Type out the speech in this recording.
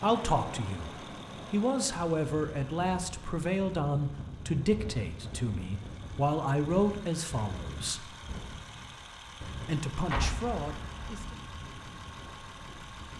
I'll talk to you. He was, however, at last prevailed on to dictate to me, while I wrote as follows. And to punish fraud